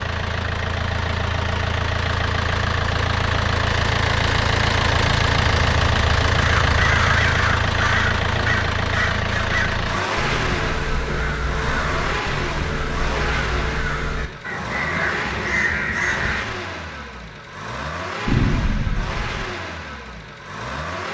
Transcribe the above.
(no speech)